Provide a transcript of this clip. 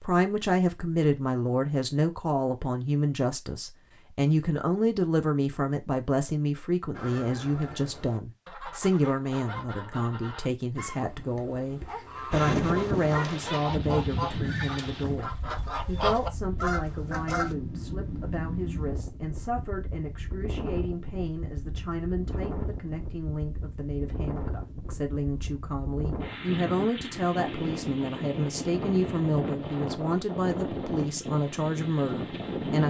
crime which I have committed, my lord, has no call upon human justice, and you can only deliver me from it by blessing me frequently, as you have just done." "Singular man," muttered Gondy, taking his hat to go away. But on turning around he saw the beggar between him and the door. He felt something like a wire loop slipped about his wrists, and suffered an excruciating pain as the Chinaman tightened the connecting link of the native handcuff. Said Ling Chu calmly, "You have only to tell that policeman that I have mistaken you for Milburgh, who is wanted by the police on a charge of murder, and I